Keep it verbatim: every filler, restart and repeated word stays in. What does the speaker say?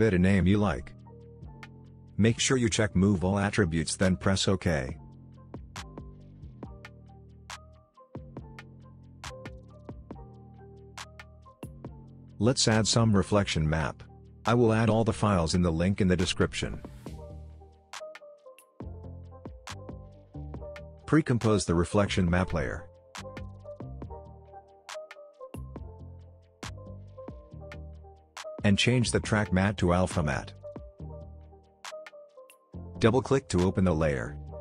Bid a name you like. Make sure you check Move All Attributes, then press OK. Let's add some reflection map. I will add all the files in the link in the description. Pre-compose the reflection map layer. And change the track matte to alpha matte. Double-click to open the layer.